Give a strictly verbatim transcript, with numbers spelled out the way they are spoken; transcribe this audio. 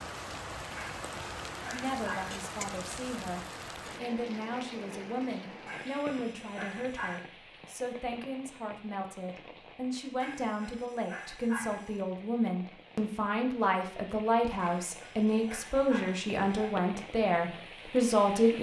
Never let his father see her, and that now she was a woman, no one would try to hurt her. So Thakin's heart melted, and she went down to the lake to consult the old woman, and find life at the lighthouse, and the exposure she underwent there resulted